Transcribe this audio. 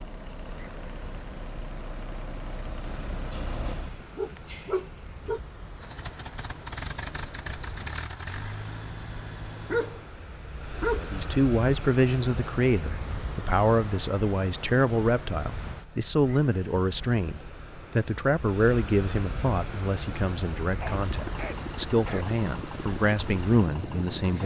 These two wise provisions of the Creator, the power of this otherwise terrible reptile, is so limited or restrained that the trapper rarely gives him a thought unless he comes in direct contact with a skillful hand from grasping ruin in the same